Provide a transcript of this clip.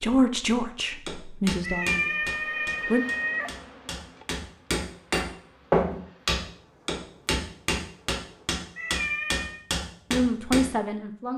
George, Mrs. Darling. What? Room 27 and flung